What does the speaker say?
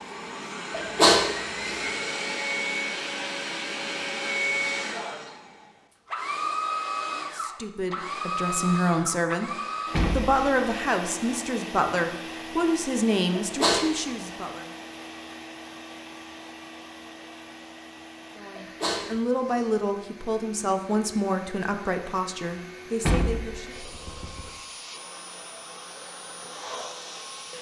Stupid, addressing her own servant. The butler of the house, Mister's butler. What is his name? Mr. Two-Shoes' butler. And little by little, he pulled himself once more to an upright posture. They say they wish...